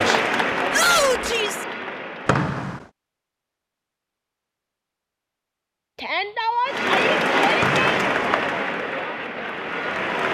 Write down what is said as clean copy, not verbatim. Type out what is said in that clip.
Oh, jeez! $10? Are you kidding me?